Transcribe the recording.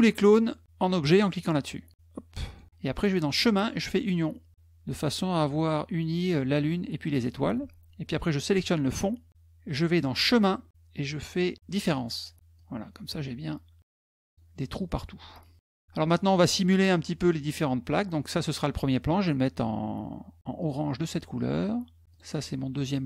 les clones en objet en cliquant là-dessus. Et après je vais dans chemin et je fais union, de façon à avoir uni la lune et puis les étoiles. Et puis après je sélectionne le fond, je vais dans chemin et je fais différence. Voilà, comme ça j'ai bien des trous partout. Alors maintenant on va simuler un petit peu les différentes plaques. Donc ça ce sera le premier plan, je vais le mettre en orange de cette couleur. Ça c'est mon deuxième